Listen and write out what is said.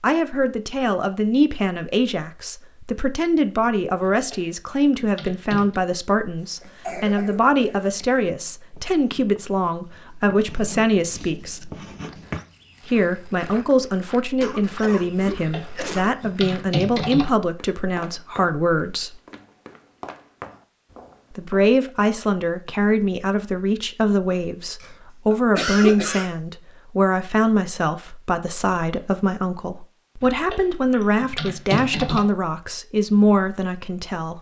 I have heard the tale of the knee-pan of Ajax. The pretended body of Orestes claimed to have been found by the Spartans, and of the body of Asterius, 10 cubits long, of which Pausanias speaks. Here my uncle's unfortunate infirmity met him, that of being unable in public to pronounce hard words. The brave Icelander carried me out of the reach of the waves, over a burning sand, where I found myself by the side of my uncle. What happened when the raft was dashed upon the rocks is more than I can tell.